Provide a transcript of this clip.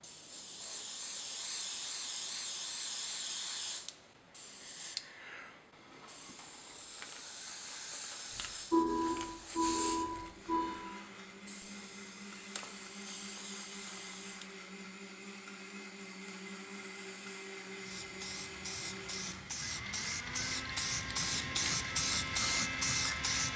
(no speech)